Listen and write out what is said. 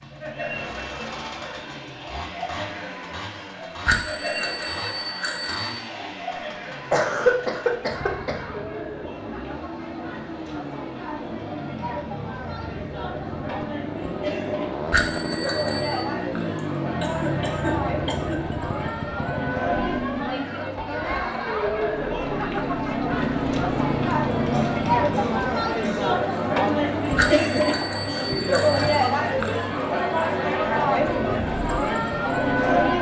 (no speech)